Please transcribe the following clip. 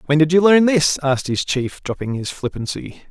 "When did you learn this?" asked his chief, dropping his flippancy.